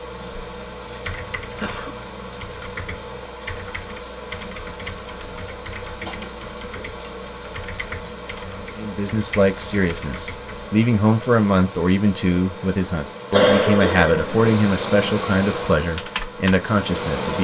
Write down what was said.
Business-like seriousness. Leaving home for a month or even 2 with his hunt, work became a habit, affording him a special kind of pleasure and a consciousness of